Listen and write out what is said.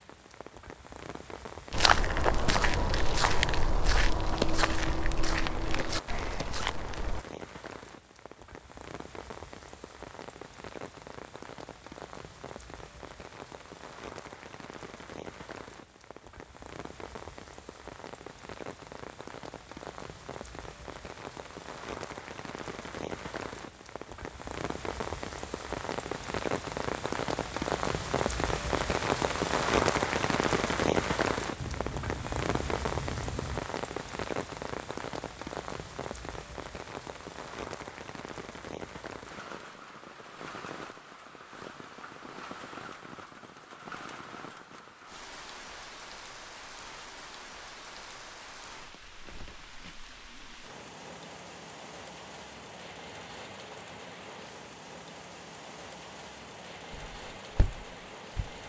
(no speech)